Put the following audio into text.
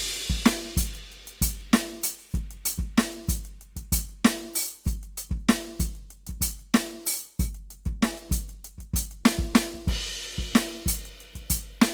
(no speech)